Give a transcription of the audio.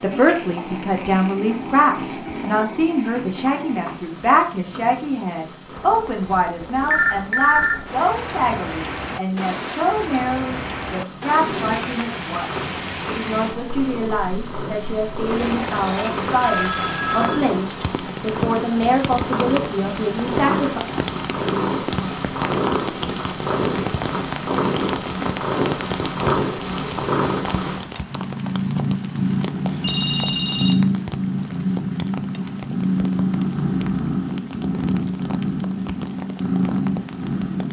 The first leaf he cut down released grass, and on seeing her the Shaggy Man threw back his shaggy head, opened wide his mouth, and laughed so shaggily and yet so merrily that Scrap frightened at once. "Is not that you realize that you have failed in the power of fire, of flame, before the mere possibility of making sacrifice?